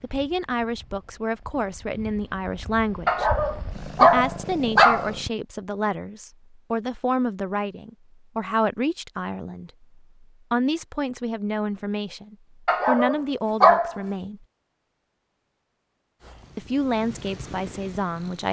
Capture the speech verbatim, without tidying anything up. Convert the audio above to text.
The pagan Irish books were of course written in the Irish language, but as to the nature or shapes of the letters, or the form of the writing, or how it reached Ireland, on these points we have no information, for none of the old books remain. The few landscapes by Cézanne which I